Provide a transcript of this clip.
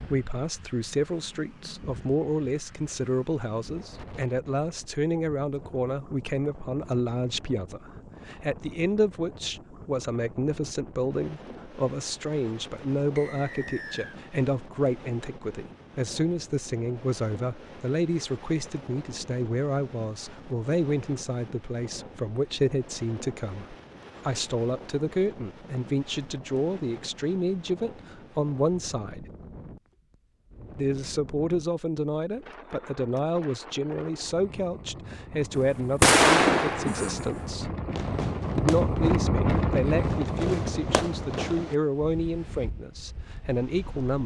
We passed through several streets of more or less considerable houses, and at last, turning around a corner, we came upon a large piazza, at the end of which was a magnificent building of a strange but noble architecture and of great antiquity. As soon as the singing was over, the ladies requested me to stay where I was while they went inside the place from which it had seemed to come. I stole up to the curtain and ventured to draw the extreme edge of it on one side. Their supporters often denied it, but the denial was generally so couched as to add another proof of its existence. Not these men, they lacked with few exceptions the true Erewhonian frankness, and an equal number